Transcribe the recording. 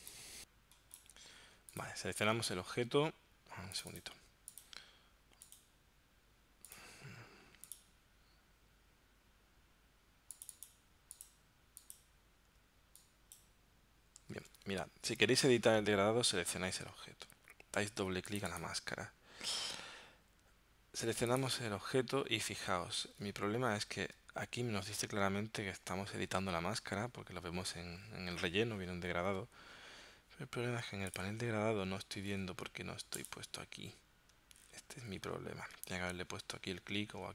Vale, seleccionamos el objeto. Un segundito. Bien, mirad, si queréis editar el degradado, seleccionáis el objeto. Dais doble clic a la máscara. Seleccionamos el objeto y fijaos, mi problema es que aquí nos dice claramente que estamos editando la máscara, porque lo vemos en el relleno, viene un degradado. Pero el problema es que en el panel degradado no estoy viendo porque no estoy puesto aquí. Este es mi problema. Tenía que haberle puesto aquí el clic o